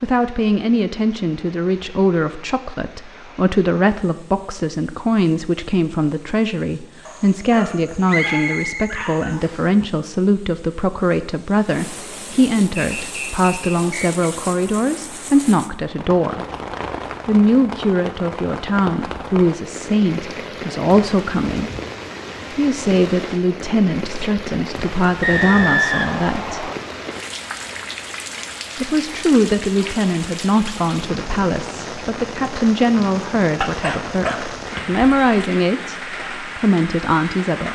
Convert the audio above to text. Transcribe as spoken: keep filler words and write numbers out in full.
without paying any attention to the rich odor of chocolate, or to the rattle of boxes and coins which came from the treasury, and scarcely acknowledging the respectful and deferential salute of the procurator brother, he entered, passed along several corridors, and knocked at a door. The new curate of your town, who is a saint, is also coming. You say that the lieutenant threatened to Padre Damaso on that. It was true that the lieutenant had not gone to the palace, but the Captain General heard what had occurred. Memorizing it, commented Aunt Isabel.